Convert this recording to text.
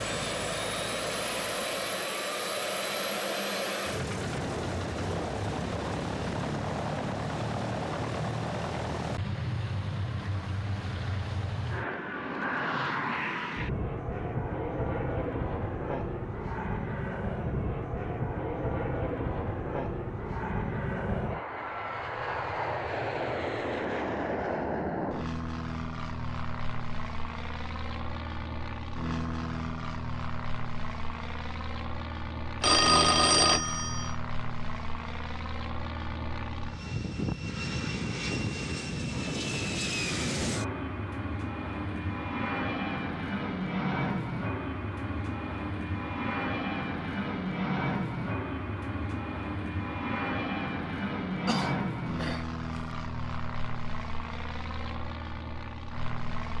(no speech)